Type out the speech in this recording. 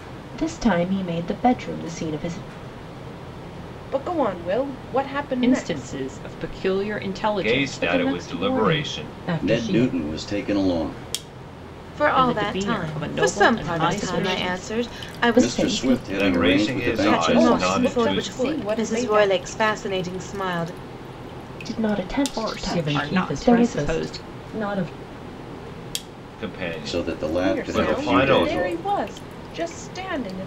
This time he made the bedroom the scene of his... But go on, Will. What happened Instances next? Of peculiar intelligence. Gazed at it with deliberation. Ned Newton was taken along. For all that time, for some part of the time I answered, I was Mr. Swift had raising his eyes before Mrs. Roylake's fascinating smiled. Did not attempt to touch the supposed not of companion, so that the lad could have a final. There he was, just standing.